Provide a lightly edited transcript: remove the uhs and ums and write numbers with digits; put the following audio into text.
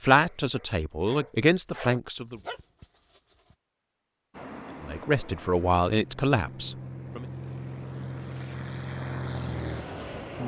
flat as a table against the flanks of the leg rested for a while in its collapse.